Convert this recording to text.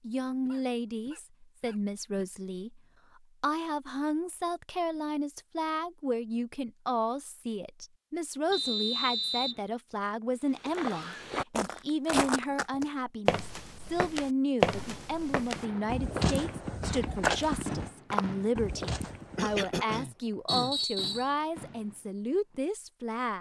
"Young ladies," said Miss Rosalie, "I have hung South Carolina's flag where you can all see it." Miss Rosalie had said that a flag was an emblem, and even in her unhappiness, Sylvia knew that the emblem of the United States stood for justice and liberty. "I will ask you all to rise and salute this flag."